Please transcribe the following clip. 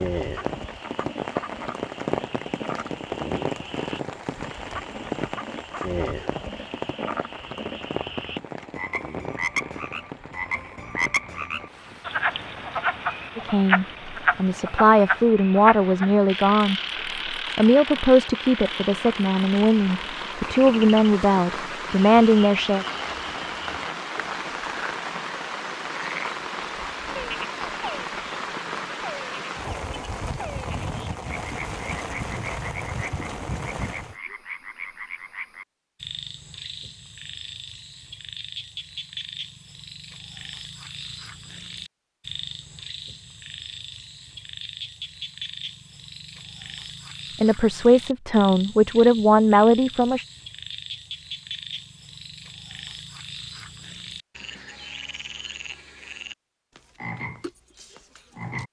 Came, and the supply of food and water was nearly gone. Emil proposed to keep it for the sick man and the women, but 2 of the men rebelled, demanding their share. In a persuasive tone which would have won Melody from a